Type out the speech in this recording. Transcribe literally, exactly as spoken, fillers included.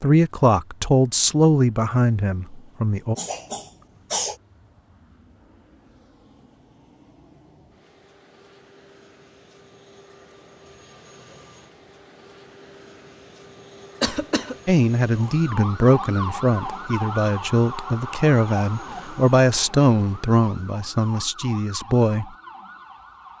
Three o'clock tolled slowly behind him from the old... chain had indeed been broken in front, either by a jolt of the caravan or by a stone thrown by some mischievous boy.